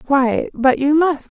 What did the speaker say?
Why, but you must.